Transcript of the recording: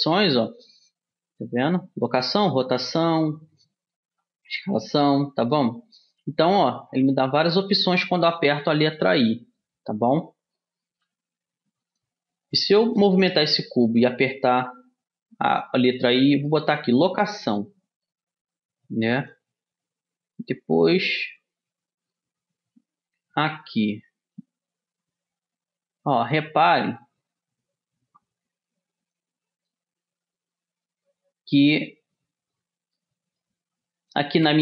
opções, ó. Tá vendo? Locação, rotação, escalação, tá bom? Então, ó, ele me dá várias opções quando eu aperto a letra I, tá bom? E se eu movimentar esse cubo e apertar a letra I, vou botar aqui locação, né? Depois aqui, ó, reparem que aqui na minha